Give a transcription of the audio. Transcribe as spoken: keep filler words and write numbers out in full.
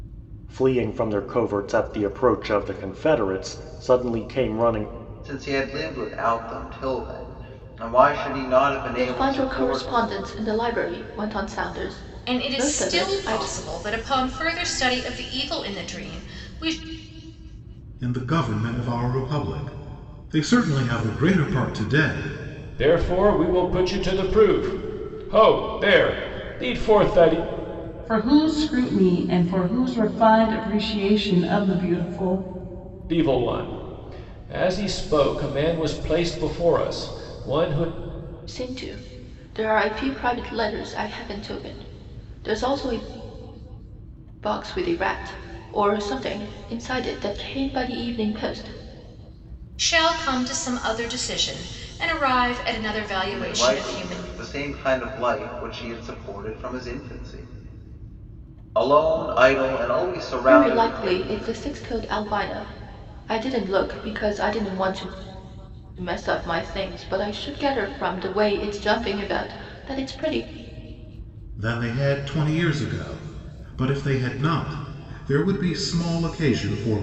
fleeing from their coverts at the approach of the Confederates, suddenly came running, since he had lived without them till then. And why should he not have been able to find your correspondence in the library, went on Sanders. And it is still possible that upon further study of the evil in the dream, we... in the government of our republic. They certainly have the greater part today. Therefore, we will put you to the proof. Ho, there, lead forth that... E- for whose scrutiny and for whose refined appreciation of the beautiful... evil one. As he spoke, a man was placed before us, one who... Seen to. There are a few private letters I haven't opened. There's also a box with a rat, or something, inside it that came by the evening post. Shall come to some other decision, and arrive at another valuation of human... the same kind of life which he had supported from his infancy. Alone, idle, and always surrounded... Very likely it's the sixth code albino. I didn't look because I didn't want to mess up my things, but I should gather from the way it's jumping about that it's pretty. Than they had twenty years ago. But if they had not, there would be small occasion for